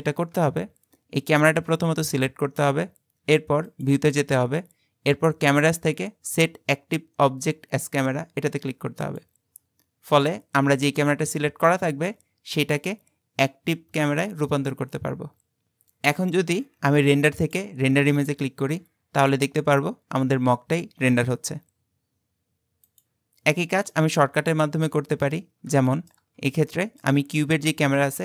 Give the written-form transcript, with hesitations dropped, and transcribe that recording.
যেটা করতে হবে এই ক্যামেরাটা প্রথমত সিলেক্ট করতে হবে, এরপর ভিউতে যেতে হবে, এরপর ক্যামেরাস থেকে set active object as camera এটাতে ক্লিক করতে হবে। ফলে আমরা যেই ক্যামেরাটা সিলেক্ট করা থাকবে সেটাকে অ্যাক্টিভ ক্যামেরায় রূপান্তর করতে পারবো। এখন যদি আমি রেন্ডার থেকে রেন্ডার ইমেজে ক্লিক করি তাহলে দেখতে পারবো আমাদের মকটাই রেন্ডার হচ্ছে। একই কাজ আমি শর্টকাটের মাধ্যমে করতে পারি, যেমন এই ক্ষেত্রে আমি কিউবের যে ক্যামেরা আছে